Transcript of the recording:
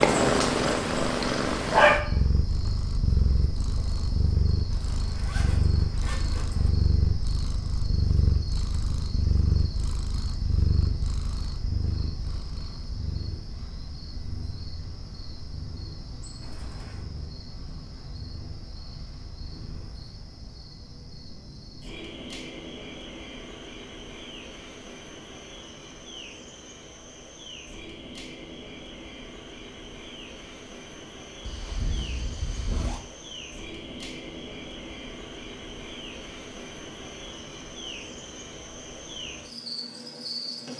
(no speech)